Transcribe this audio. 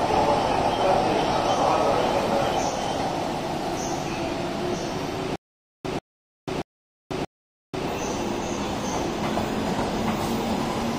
(no speech)